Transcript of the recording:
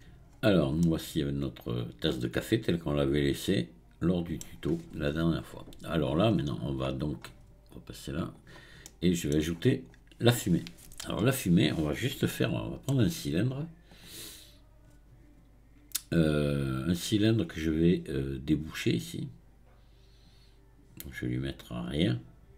Alors, nous voici avec notre tasse de café telle qu'on l'avait laissée lors du tuto la dernière fois. Alors là, maintenant, on va passer là, et je vais ajouter la fumée. Alors la fumée, on va prendre un cylindre que je vais déboucher ici. Donc, je vais lui mettre à rien.